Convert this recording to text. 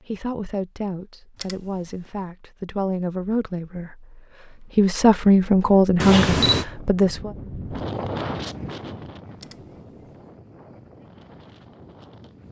He thought without doubt that it was, in fact, the dwelling of a road laborer. He was suffering from cold and hunger, but this was...